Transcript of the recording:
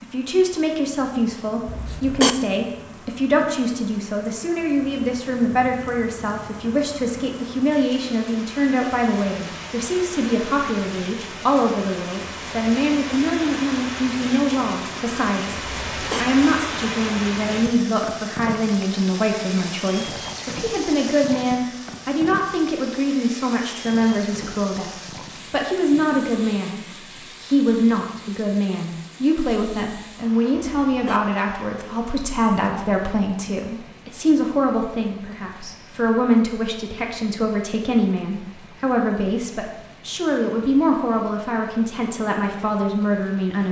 If you choose to make yourself useful, you can stay. If you don't choose to do so, the sooner you leave this room, the better for yourself. If you wish to escape the humiliation of being turned out by the wagon, there seems to be a popular belief, all over the world, that a man with $1 million of money can do no wrong. Besides, I am not such a grandee that I need look for high lineage in the wife of my choice. If he had been a good man, I do not think it would grieve me so much to remember his cruel death. But he was not a good man. He was not a good man. You play with them, and when you tell me about it afterwards, I'll pretend I was there playing too. It seems a horrible thing, perhaps, for a woman to wish detection to overtake any man, however base, but surely it would be more horrible if I were content to let my father's murder remain unavenged.